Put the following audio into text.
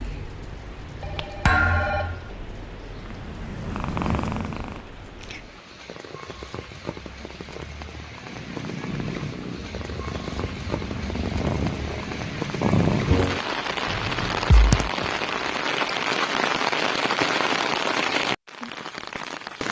(no speech)